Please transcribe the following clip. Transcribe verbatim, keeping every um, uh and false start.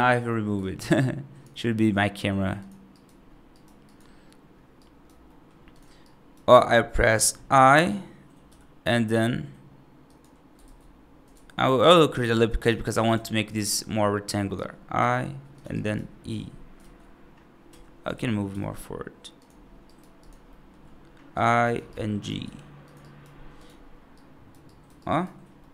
I have to remove it. Should be my camera. Or I press I, and then I will, I will create a loop cut because I want to make this more rectangular. I and then E. I can move more forward. I and G. Huh?